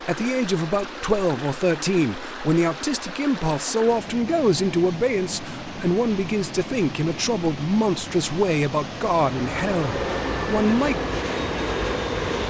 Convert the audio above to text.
At the age of about 12 or 13, when the artistic impulse so often goes into abeyance, and one begins to think in a troubled, monstrous way about God and hell, one might